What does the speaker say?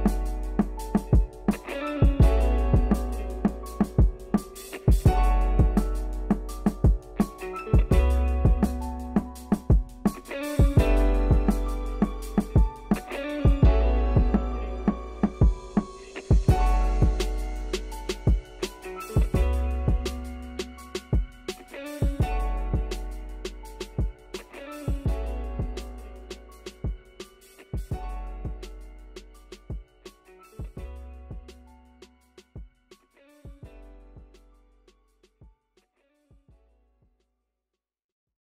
(no speech)